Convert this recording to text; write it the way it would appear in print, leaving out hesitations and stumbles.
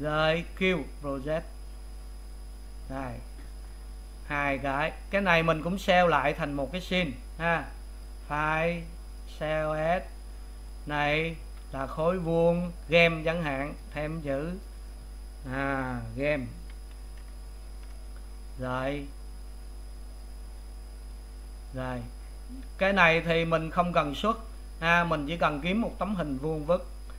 Rồi Q project. Đây. 2 cái này mình cũng save lại thành một cái scene ha. File save as. Này là khối vuông game chẳng hạn, thêm chữ game. Rồi cái này thì mình không cần xuất mình chỉ cần kiếm một tấm hình vuông vức